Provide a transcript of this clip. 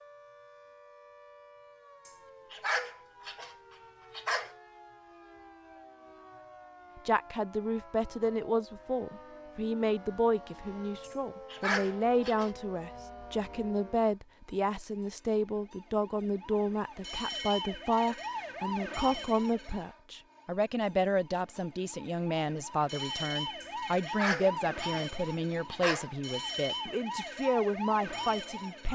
Jack had the roof better than it was before, for he made the boy give him new straw. Then they lay down to rest, Jack in the bed, the ass in the stable, the dog on the doormat, the cat by the fire, and the cock on the perch. I reckon I better adopt some decent young man, his father returned. I'd bring Bibbs up here and put him in your place if he was fit. Interfere with my fighting